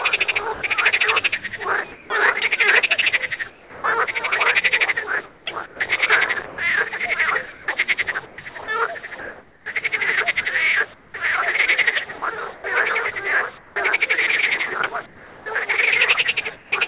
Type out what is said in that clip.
(no speech)